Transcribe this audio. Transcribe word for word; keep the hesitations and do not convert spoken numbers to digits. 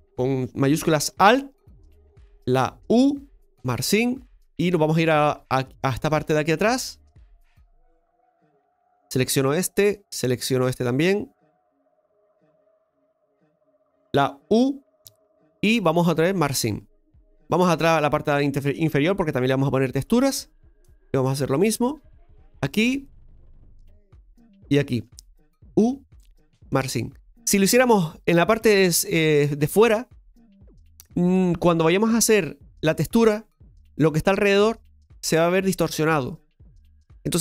con mayúsculas Alt, la U, Marcin, y nos vamos a ir a, a, a esta parte de aquí atrás. Selecciono este, selecciono este también. La U y vamos a traer Marcin. Vamos a traer la parte inferior porque también le vamos a poner texturas. Y vamos a hacer lo mismo. Aquí y aquí. U, Marcin. Si lo hiciéramos en la parte de, eh, de fuera, mmm, cuando vayamos a hacer la textura, lo que está alrededor se va a ver distorsionado.